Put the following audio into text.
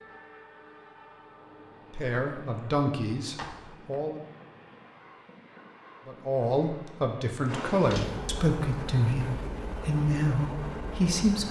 pair of donkeys, all of different color. Spoken to him, and now he seems